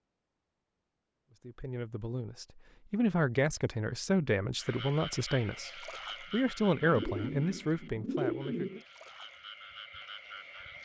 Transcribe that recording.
was the opinion of the balloonist. Even if our gas container is so damaged that it will not sustain us. We are still an aeroplane, and this roof being flat will make a...